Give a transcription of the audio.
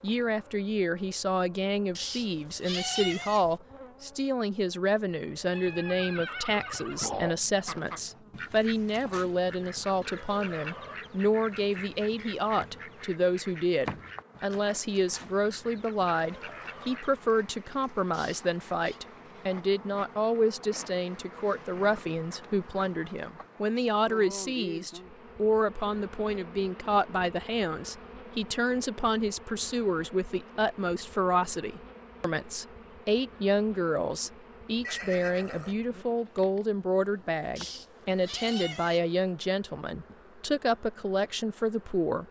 Year after year he saw a gang of thieves in the city hall stealing his revenues under the name of taxes and assessments, but he never led an assault upon them, nor gave the aid he ought to those who did. Unless he is grossly belied, he preferred to compromise than fight, and did not always disdain to court the ruffians who plundered him. When the otter is seized, or upon the point of being caught by the hounds, he turns upon his pursuers with the utmost ferocity. 8 young girls, each bearing a beautiful gold-embroidered bag, and attended by a young gentleman, took up a collection for the poor,